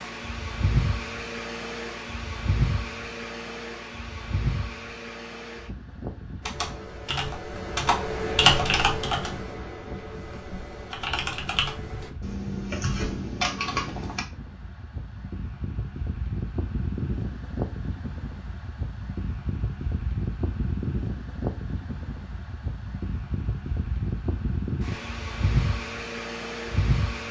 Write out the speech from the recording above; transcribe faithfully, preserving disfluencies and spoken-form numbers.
(no speech)